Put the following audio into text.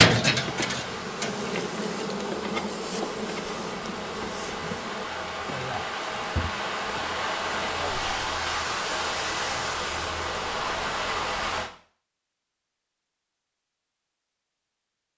(no speech)